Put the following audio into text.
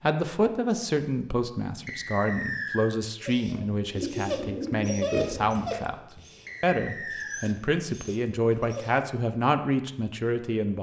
At the foot of a certain postmaster's garden flows a stream in which his cat takes many a good salmon trout, better, and principally enjoyed by cats who have not reached maturity and